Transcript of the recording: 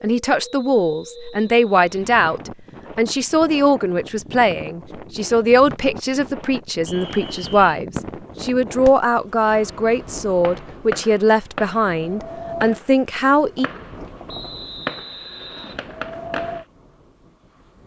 and he touched the walls, and they widened out. And she saw the organ which was playing. She saw the old pictures of the preachers and the preachers' wives. She would draw out Guy's great sword, which he had left behind, and think how